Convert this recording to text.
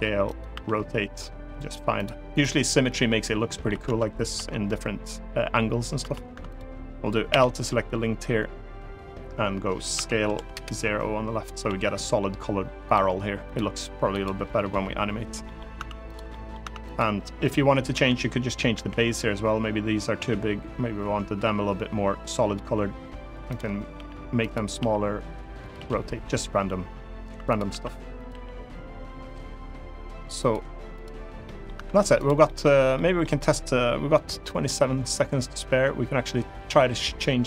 scale rotate just fine. Usually symmetry makes it looks pretty cool like this in different angles and stuff. We'll do L to select the linked here and go scale 0 on the left, so we get a solid colored barrel here. It looks probably a little bit better when we animate. And if you wanted to change, you could just change the base here as well. Maybe these are too big. Maybe we wanted them a little bit more solid colored. I can make them smaller, rotate, just random stuff. So that's it. We've got maybe we can test. We've got 27 seconds to spare. We can actually try to change